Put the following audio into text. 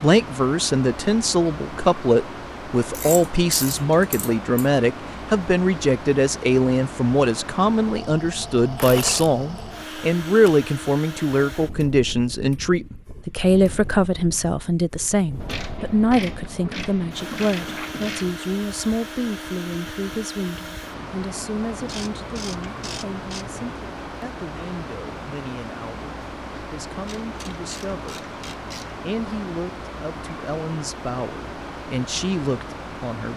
blank verse and the 10-syllable couplet with all pieces markedly dramatic have been rejected as alien from what is commonly understood by song and rarely conforming to lyrical conditions and treatment. The Caliph recovered himself and did the same, but neither could think of the magic word. That evening a small bee flew in through his window, and as soon as it entered the room, it became very simple. At the window, Lydian Albert was coming to discover, and he looked up to Ellen's bower, and she looked on her